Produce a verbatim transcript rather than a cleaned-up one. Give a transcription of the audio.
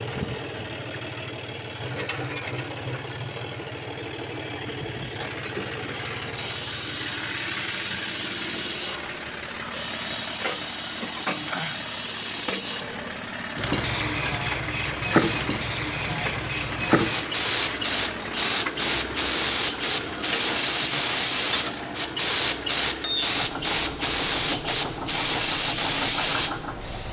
(no speech)